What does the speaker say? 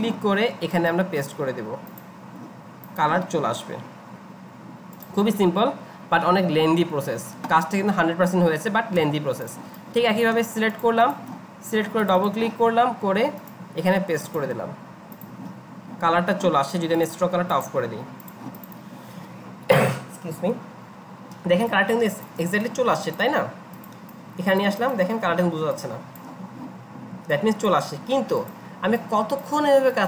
Click করে এখানে আমরা পেস্ট করে দেব, কালার চলে আসবে। খুবই সিম্পল বাট অনেক লেন্দি প্রসেস। কাজটা কিন্তু 100% হয়েছে বাট লেন্দি প্রসেস। ঠিক একইভাবে সিলেক্ট করলাম, সিলেক্ট করে ডবল ক্লিক করলাম, করে এখানে পেস্ট করে দিলাম, কালারটা চলে আসছে। যদি আমি স্ট্রোক কালারটা অফ করে দিই, এক্সকিউজ মি, দেখেন কালারটা কিন্তু এক্স্যাক্টলি চলে আসছে, তাই না? এখানে নিয়ে আসলাম, দেখেন কালারটা বোঝা যাচ্ছে না, দ্যাট মিনস চলে আসছে। কিন্তু আমি কতক্ষণ এভাবে কাজ